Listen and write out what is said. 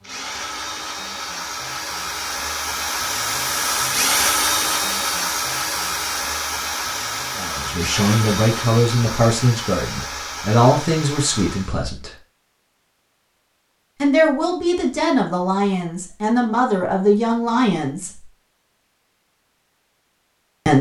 Were showing the bright colors in the parsonage garden, and all things were sweet and pleasant. And there will be the den of the lions, and the mother of the young lions.